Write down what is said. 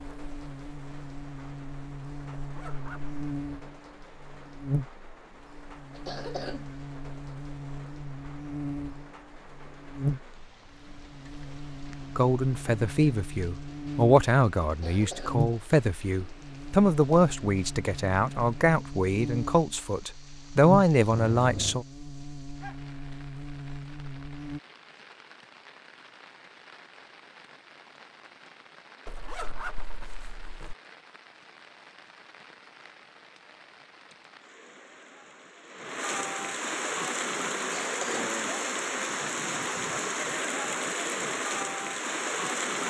Golden feather feverfew, or what our gardener used to call featherfew. Some of the worst weeds to get out are goutweed and coltsfoot, though I live on a light soil.